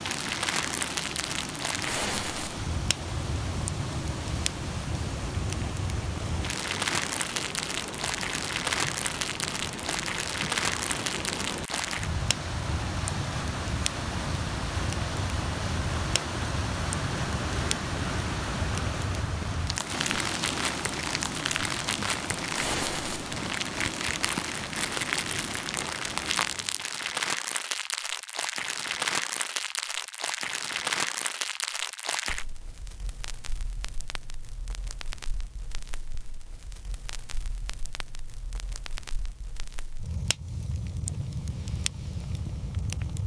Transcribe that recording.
(no speech)